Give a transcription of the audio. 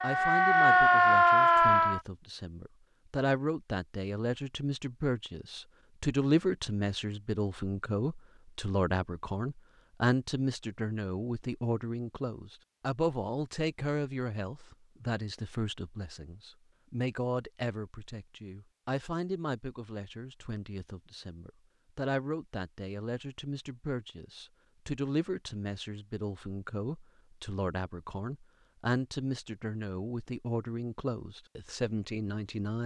I find in my book of letters, 20th of December, that I wrote that day a letter to Mr. Burgess, to deliver to Messrs. Biddulph & Co., to Lord Abercorn, and to Mr. Durno, with the order enclosed. Above all, take care of your health. That is the first of blessings. May God ever protect you. I find in my book of letters, 20th of December, that I wrote that day a letter to Mr. Burgess, to deliver to Messrs. Biddulph & Co., to Lord Abercorn, and to Mr. Durno, with the order enclosed. 1799.